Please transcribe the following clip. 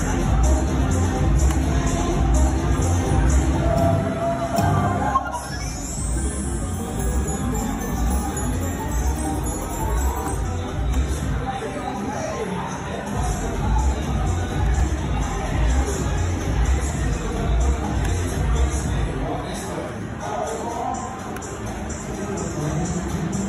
(no speech)